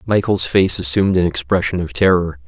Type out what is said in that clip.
Michael's face assumed an expression of terror.